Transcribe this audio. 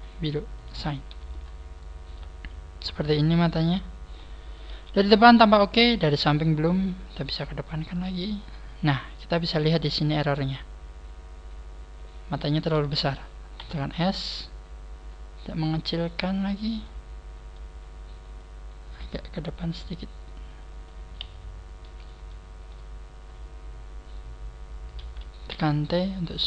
biru sign. Seperti ini matanya. Dari depan tampak oke, dari samping belum. Kita bisa kedepankan lagi. Nah, kita bisa lihat di sini errornya. Matanya terlalu besar. Tekan S. Kita mengecilkan lagi. Agak ke depan sedikit. Tekan T untuk